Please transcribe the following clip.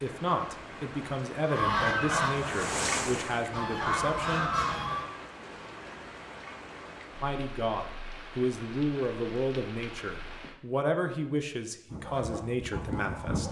If not, it becomes evident that this nature, which has neither perception, mighty God, who is the ruler of the world of nature, whatever he wishes, he causes nature to manifest.